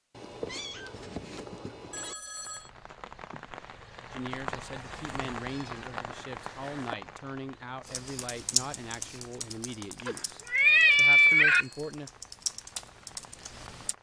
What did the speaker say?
Engineers are said to keep men ranging over the ships all night, turning out every light not in actual and immediate use. Perhaps the most important